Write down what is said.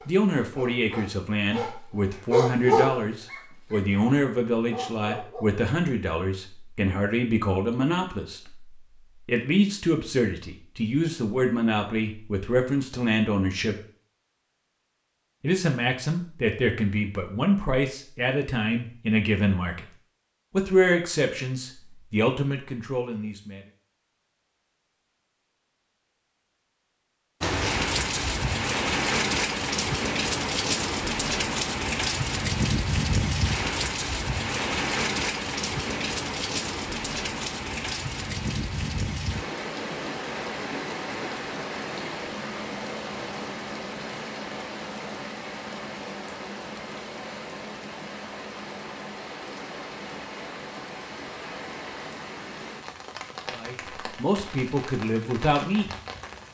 The owner of 40 acres of land worth $400 or the owner of a village lot worth $100 can hardly be called a monopolist. It leads to absurdity to use the word monopoly with reference to land ownership. It is a maxim that there can be but one price at a time in a given market. With rare exceptions, the ultimate control in these matters. Most people could live without meat.